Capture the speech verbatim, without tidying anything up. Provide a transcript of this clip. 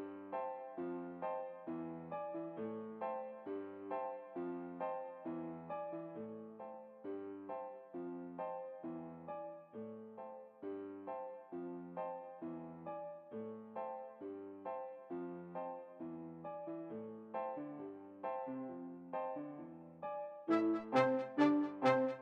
(no speech)